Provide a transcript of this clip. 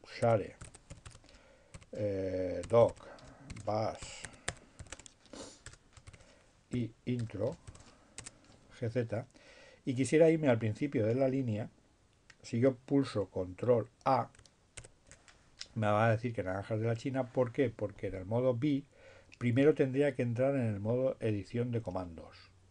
share doc bash y intro gz, y quisiera irme al principio de la línea, si yo pulso control A, me va a decir que naranjas de la China. ¿Por qué? Porque en el modo B primero tendría que entrar en el modo edición de comandos.